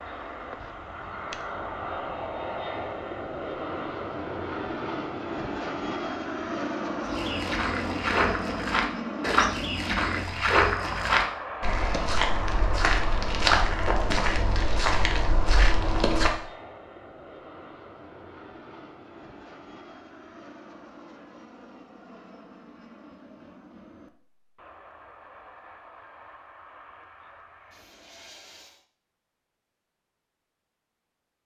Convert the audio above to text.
(no speech)